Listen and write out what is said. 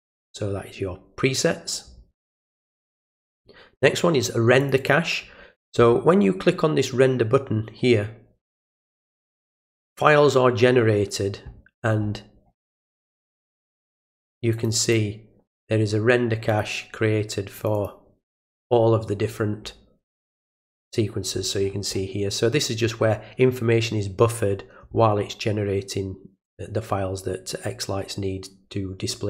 So that is your presets. Next one is a render cache. So when you click on this render button here, files are generated and you can see there is a render cache created for all of the different sequences. So you can see here. So this is just where information is buffered while it's generating the files that Xlights need to display